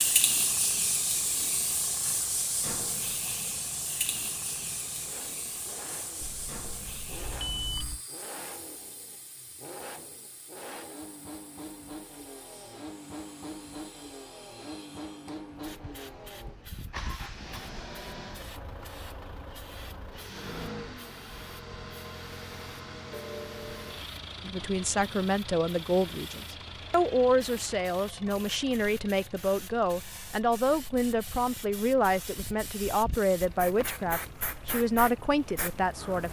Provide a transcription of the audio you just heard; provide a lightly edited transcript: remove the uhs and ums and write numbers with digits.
Between Sacramento and the gold regions. No oars or sails, no machinery to make the boat go, and although Glinda promptly realized it was meant to be operated by witchcraft, she was not acquainted with that sort of